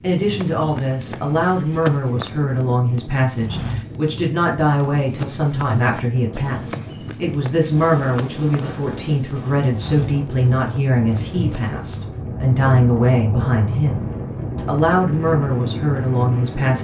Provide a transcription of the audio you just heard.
In addition to all this, a loud murmur was heard along his passage, which did not die away till some time after he had passed. It was this murmur which Louis XIV regretted so deeply not hearing as he passed, and dying away behind him. A loud murmur was heard along his passage,